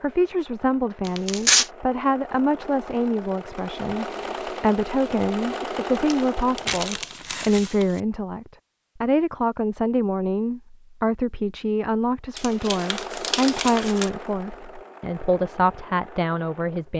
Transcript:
Her features resembled Fanny's, but had a much less amiable expression, and betokened, if the thing were possible, an inferior intellect. At 8 o'clock on Sunday morning, Arthur Peachey unlocked his front door and quietly went forth, and pulled a soft hat down over his